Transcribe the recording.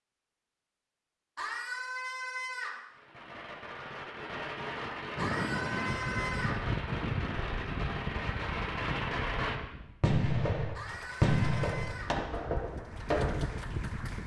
(no speech)